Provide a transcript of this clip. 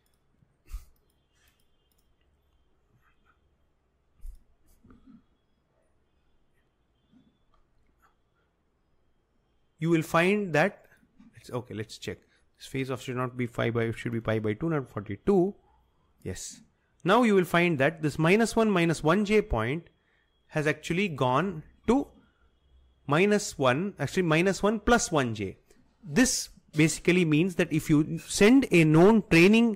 You will find that, okay, let's check. This face off should not be should be pi by 2, not 42. Yes. Now you will find that this -1 minus 1j point has actually gone to -1, actually -1 plus 1j. This basically means that if you send a known training